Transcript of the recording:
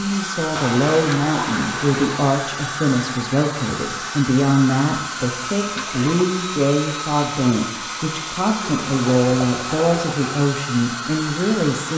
He saw the low mountain where the Arch of Thinis was located, and beyond that, the thick, blue, gray fog bank, which constantly roll like billows of the ocean and rarely seem